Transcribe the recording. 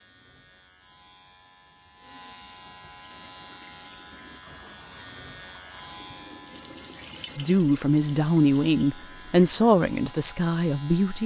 Dew from his downy wing, and soaring into the sky of beauty